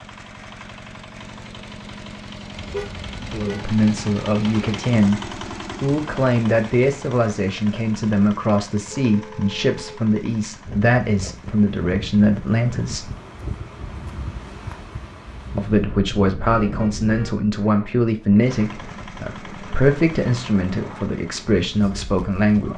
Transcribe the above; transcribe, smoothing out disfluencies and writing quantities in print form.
Peninsula of Yucatan, who claimed that their civilization came to them across the sea in ships from the east, that is, from the direction of Atlantis, of it which was partly consonantal into one purely phonetic, a perfect instrument for the expression of spoken language.